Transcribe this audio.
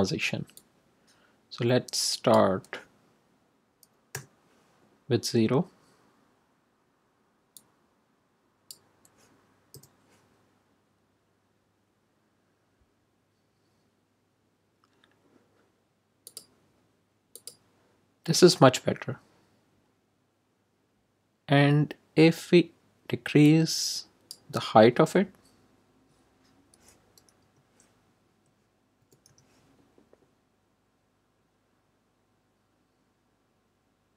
transition. So let's start with 0. This is much better. And if we decrease the height of it,